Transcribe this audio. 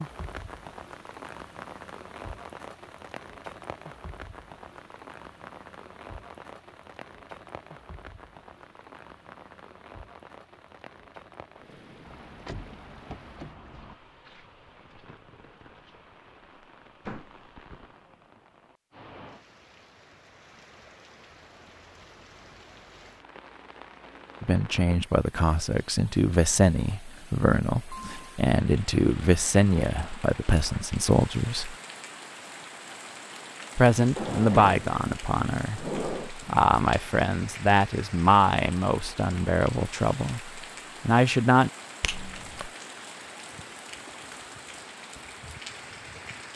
Been changed by the Cossacks into Veseni, vernal, and into Visenya by the peasants and soldiers. Present and the bygone upon her. Ah, my friends, that is my most unbearable trouble, and I should not